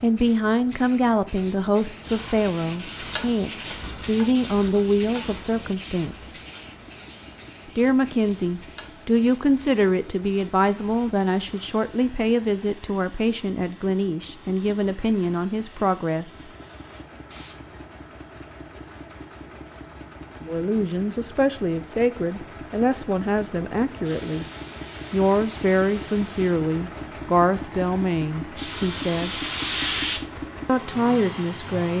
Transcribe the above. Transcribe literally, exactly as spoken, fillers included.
And behind come galloping the hosts of Pharaoh, ants speeding on the wheels of circumstance. Dear Mackenzie, do you consider it to be advisable that I should shortly pay a visit to our patient at Gleneesh and give an opinion on his progress? Your illusions, especially if sacred, unless one has them accurately. Yours very sincerely, Garth Dalmain, he said. I'm not tired, Miss Gray.